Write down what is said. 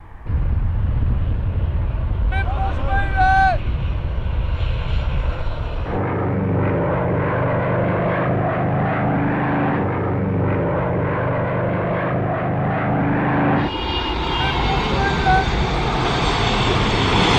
(no speech)